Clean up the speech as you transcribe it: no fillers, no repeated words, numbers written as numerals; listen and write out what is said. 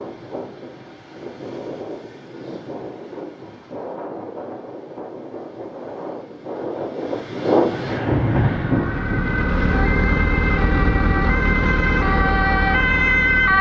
(no speech)